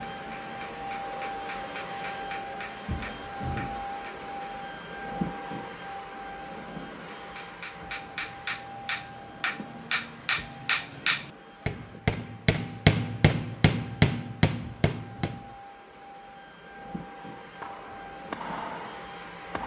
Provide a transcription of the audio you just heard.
(no speech)